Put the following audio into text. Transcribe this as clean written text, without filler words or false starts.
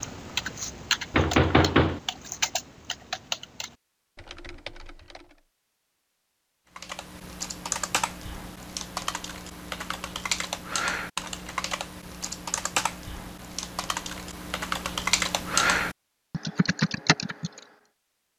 (no speech)